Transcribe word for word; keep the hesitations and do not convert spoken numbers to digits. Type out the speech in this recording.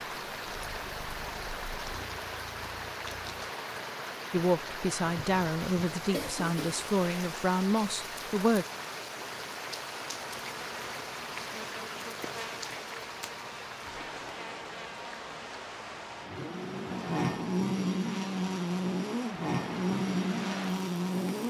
He walked beside Darrow over the deep, soundless flooring of brown moss. The word.